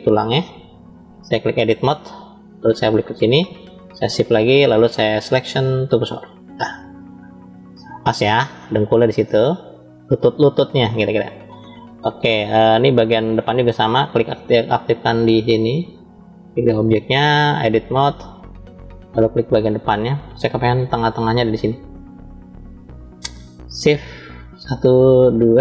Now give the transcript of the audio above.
tulangnya. Saya klik edit mode, lalu saya balik ke sini, saya shift lagi, lalu saya selection to cursor. Nah, pas ya, dengkulnya di situ, lututnya kira-kira. Oke, ini bagian depan juga sama, klik aktifkan di sini, klik objeknya, edit mode, lalu klik bagian depannya. Saya kepengen tengah-tengahnya di sini. Shift 1, 2.